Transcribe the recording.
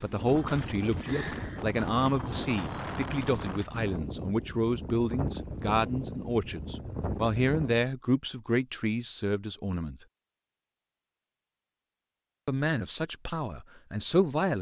But the whole country looked yet like an arm of the sea, thickly dotted with islands on which rose buildings, gardens, and orchards, while here and there groups of great trees served as ornament. A man of such power and so violent